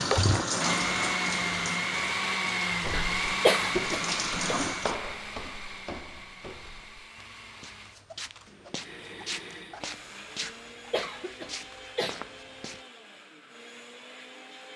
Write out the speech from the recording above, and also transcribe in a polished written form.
(no speech)